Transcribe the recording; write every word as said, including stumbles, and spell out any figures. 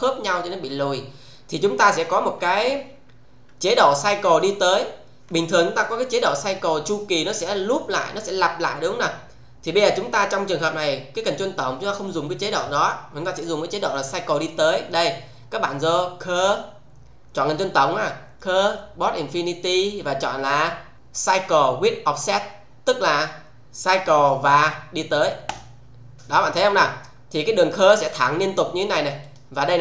khớp nhau cho nó bị lùi. Thì chúng ta sẽ có một cái chế độ cycle đi tới. Bình thường chúng ta có cái chế độ cycle chu kỳ nó sẽ loop lại, nó sẽ lặp lại đúng không nào? Thì bây giờ chúng ta trong trường hợp này cái control tổng chúng ta không dùng cái chế độ đó, chúng ta sẽ dùng cái chế độ là cycle đi tới. Đây các bạn vô curve, chọn control tổng à, curve bot infinity và chọn là cycle with offset, tức là cycle và đi tới. Đó bạn thấy không nào? Thì cái đường curve sẽ thẳng liên tục như thế này này. Và đây